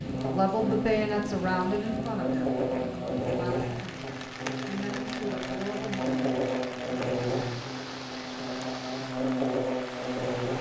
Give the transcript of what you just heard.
leveled the bayonets around and in front of him, allowing him to shoot a 4 inches.